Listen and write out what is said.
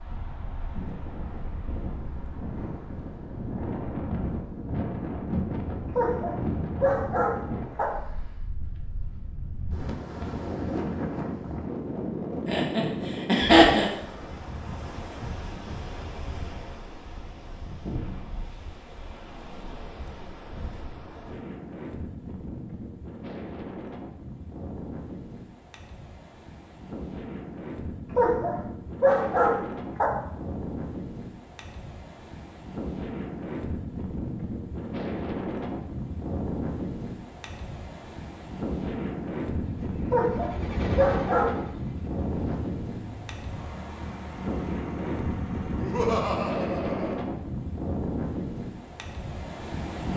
(no speech)